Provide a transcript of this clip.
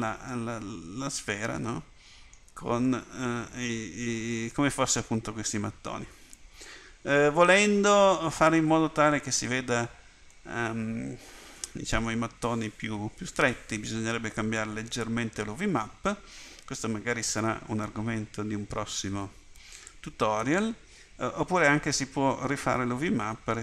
la sfera, no? Con come fosse appunto questi mattoni. Volendo fare in modo tale che si veda diciamo i mattoni più stretti, bisognerebbe cambiare leggermente l'OVMap. Questo magari sarà un argomento di un prossimo tutorial, oppure anche si può rifare l'OVMap